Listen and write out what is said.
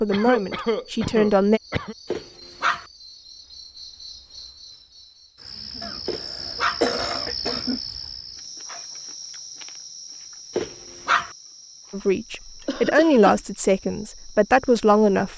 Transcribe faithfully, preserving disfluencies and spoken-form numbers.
For the moment, she turned on them. Reach. It only lasted seconds, but that was long enough